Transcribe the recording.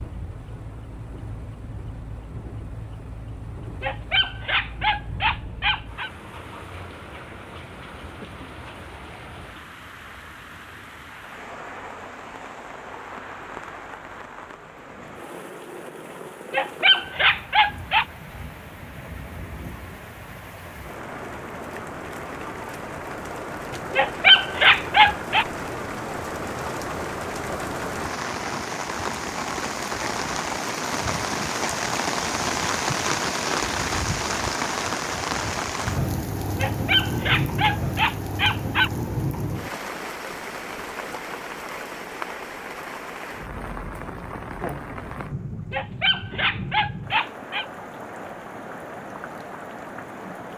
(no speech)